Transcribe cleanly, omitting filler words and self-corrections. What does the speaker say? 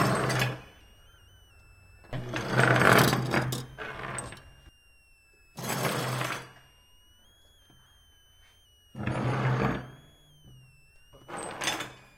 (no speech)